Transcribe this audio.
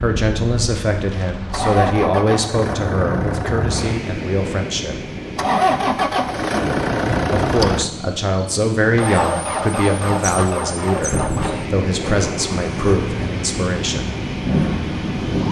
Her gentleness affected him, so that he always spoke to her with courtesy and real friendship. Of course, a child so very young could be of no value as a leader, though his presence might prove an inspiration.